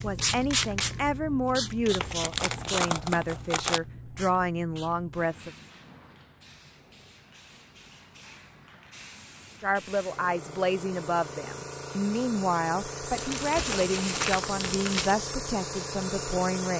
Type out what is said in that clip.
"Was anything ever more beautiful?" exclaimed Mother Fisher, drawing in long breaths of sharp little eyes blazing above them, meanwhile, but congratulating himself on being thus protected from the pouring rain.